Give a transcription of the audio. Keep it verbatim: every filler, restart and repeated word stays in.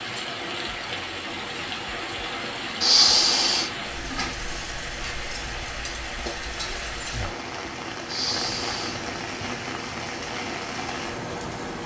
(no speech)